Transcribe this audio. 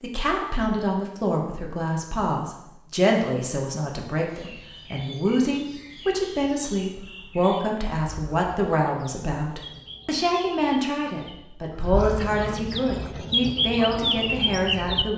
The cat pounded on the floor with her glass paws, gently so as not to break them, and Woozy, which had been asleep, woke up to ask what the row was about. The Shaggy Man tried it, but pull as hard as he could, he failed to get the hairs out of the